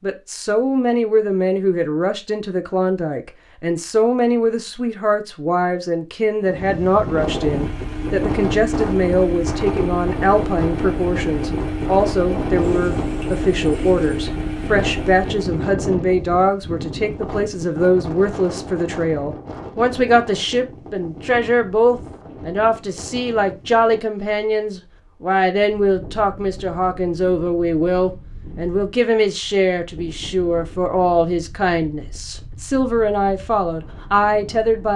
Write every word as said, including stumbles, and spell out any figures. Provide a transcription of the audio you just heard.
But so many were the men who had rushed into the Klondike, and so many were the sweethearts, wives, and kin that had not rushed in, that the congested mail was taking on alpine proportions. Also, there were official orders. Fresh batches of Hudson Bay dogs were to take the places of those worthless for the trail. Once we got the ship and treasure both, and off to sea like jolly companions, why then we'll talk Mister Hawkins over, we will. And we'll give him his share, to be sure, for all his kindness. Silver and I followed, I tethered by